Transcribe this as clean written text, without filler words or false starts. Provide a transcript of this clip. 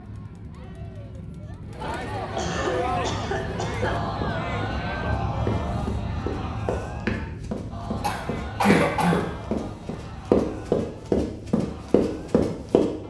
(no speech)